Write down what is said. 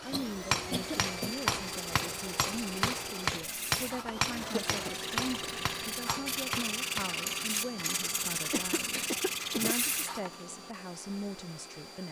I mean that it's been years since I have received any news from here, so that I find myself a stranger who does not yet know how and when his father died. He mounted the staircase of the house in Mortimer Street the next